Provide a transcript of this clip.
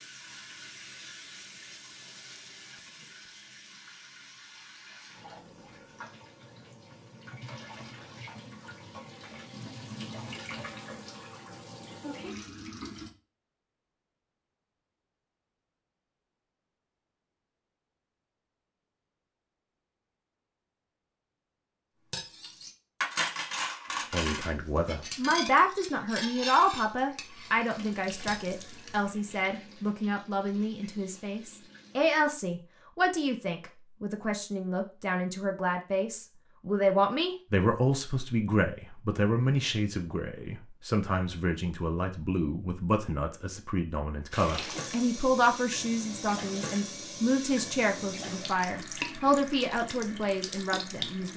Any kind of weather. My back does not hurt me at all, Papa. I don't think I struck it, Elsie said, looking up lovingly into his face. Elsie, what do you think? With a questioning look down into her glad face. Will they want me? They were all supposed to be grey, but there were many shades of grey, sometimes verging to a light blue with butternut as the predominant color. And he pulled off her shoes and stockings and moved his chair close to the fire, held her feet out toward the blaze and rubbed them in his